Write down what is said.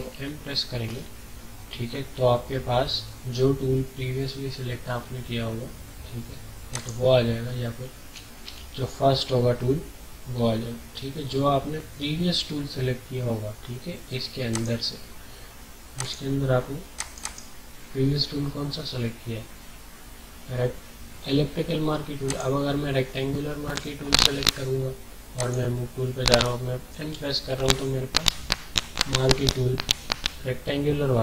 M press करेंगे, ठीक है, तो आपके पास जो टूल प्रीवियसली सिलेक्ट आपने किया होगा, ठीक है, तो वो आ जाएगा, या फिर जो फर्स्ट होगा टूल वो आ जाएगा, ठीक है। जो आपने प्रीवियस टूल सेलेक्ट किया होगा, ठीक है, इसके अंदर से, इसके अंदर आपने प्रीवियस टूल कौन सा सेलेक्ट किया है, एलिप्टिकल मार्की टूल। अब अगर मैं रेक्टेंगुलर मार्की टूल सेलेक्ट करूँगा और मैं मूव टूल पे जा रहा हूँ, मैं M प्रेस कर रहा हूँ, तो मेरे पास मार्की टूल रेक्टेंगुलर